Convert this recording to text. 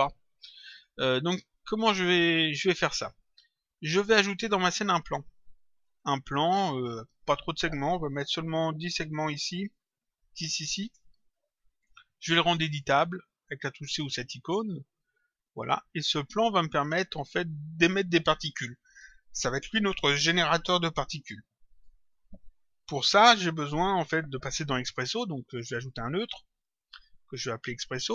Donc comment je vais faire ça? Je vais ajouter dans ma scène un plan. Un plan, pas trop de segments, on va mettre seulement 10 segments ici, 10 ici. Je vais le rendre éditable avec la touche C ou cette icône. Voilà, et ce plan va me permettre en fait d'émettre des particules. Ça va être lui notre générateur de particules. Pour ça, j'ai besoin en fait de passer dans Expresso, donc je vais ajouter un neutre que je vais appeler Expresso.